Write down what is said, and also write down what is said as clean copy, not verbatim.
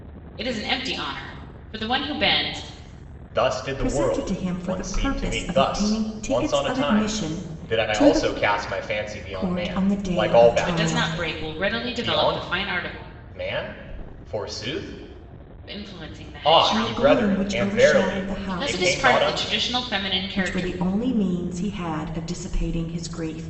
It is an empty honor. For the one who bends. Thus did the world. Presented to him for the purpose of obtaining tickets of admission. Did I also cast my fancy beyond man, like all bad. What does not break will readily develop the fine art of man, forsooth. Influencing that. Ye brethren, and verily, thus it is part of the traditional feminine character. Which were the only means he had of dissipating his grief.